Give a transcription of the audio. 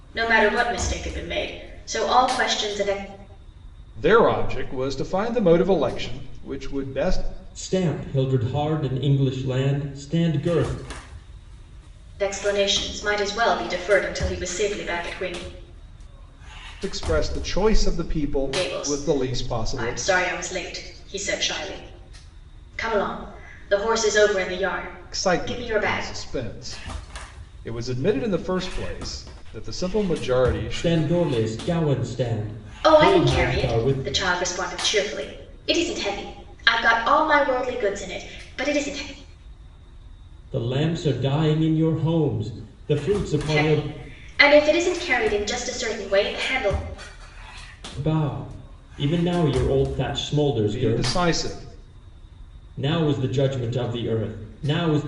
no matter what mistake had been made. So all questions of Their object was to find the mode of election which would best stamp Hildred hard in English land, stand girth. Explanations might as well be deferred until he was safely back at Queen. Express the choice of the people Gables. With the least possible. I'm sorry I was late, he said shyly. Come along. The horse is over in the yard. Excitement. Give me your bag. Suspense. It was admitted in the first place that the simple majority stand Dorles, Gowan stand. Oh, I can carry it, the child responded cheerfully. It isn't heavy. I've got all my worldly goods in it, but it isn't heavy. The lamps are dying in your homes. The fruits upon heavy. And if it isn't carried in just a certain way, the handle... Bow. Even now your old thatch smolders, Be decisive. Now is the judgment of the earth. Now is